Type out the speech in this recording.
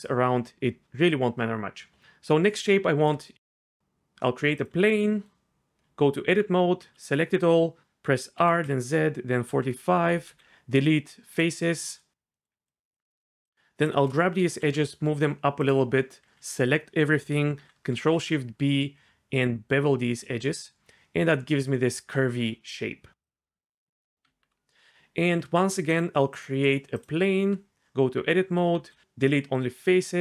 around, it really won't matter much. So next shape I'll create a plane, go to edit mode, select it all, press R, then Z, then 45, delete faces. Then I'll grab these edges, move them up a little bit, select everything, Ctrl-Shift-B, and bevel these edges. And that gives me this curvy shape. And once again, I'll create a plane, go to edit mode, delete only faces.